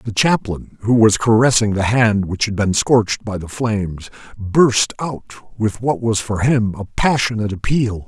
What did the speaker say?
The chaplain, who was caressing the hand which had been scorched by the flames, burst out with what was for him a passionate appeal.